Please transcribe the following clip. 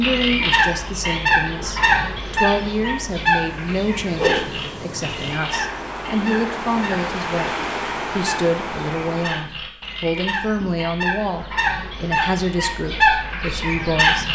January is just the same thing as 12 years have made no change, excepting us. And he looked fondly at his wife, who stood a little way off, holding firmly on the wall, in a hazardous group, the 3 boys.